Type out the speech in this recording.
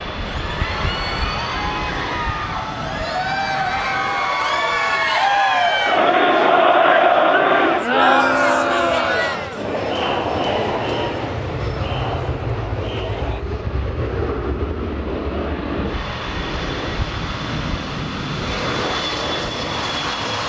(no speech)